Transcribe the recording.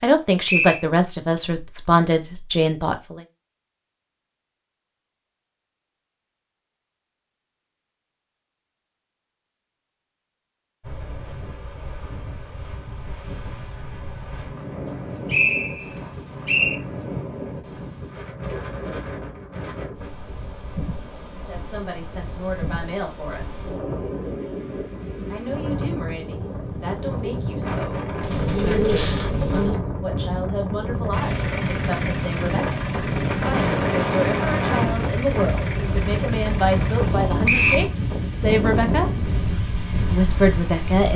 I don't think she's like the rest of us, responded Jane thoughtfully. Said somebody sent an order by mail for us. I know you do, Mirandy. That don't make you so. What child had wonderful eyes, except that they were bad? Fine. Is there ever a child in the world who could make a man buy soap by the 100 cakes? Say, Rebecca? Whispered Rebecca